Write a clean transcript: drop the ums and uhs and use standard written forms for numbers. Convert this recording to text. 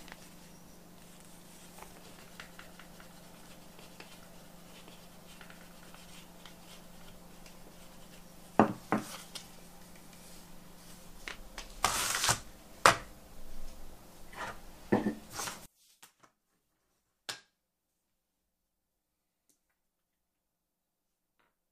(no speech)